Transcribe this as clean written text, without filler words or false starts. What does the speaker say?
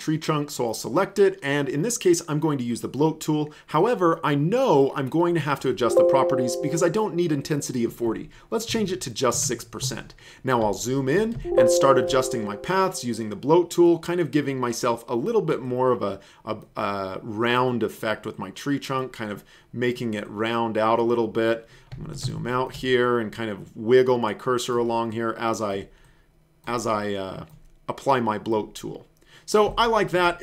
tree trunk, so I'll select it, and in this case I'm going to use the bloat tool. However, I know I'm going to have to adjust the properties because I don't need intensity of 40. Let's change it to just 6%. Now I'll zoom in and start adjusting my paths using the bloat tool, kind of giving myself a little bit more of a round effect with my tree trunk, kind of making it round out a little bit. I'm going to zoom out here and kind of wiggle my cursor along here as I apply my bloat tool. So I like that.